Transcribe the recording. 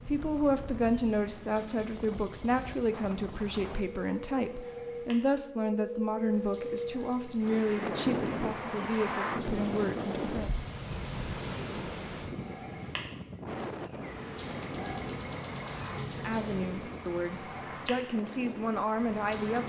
People who have begun to notice the outside of their books naturally come to appreciate paper and type, and thus learn that the modern book is too often merely the cheapest possible vehicle for putting words into print. Avenue, the word. Judkins seized one arm and I the other.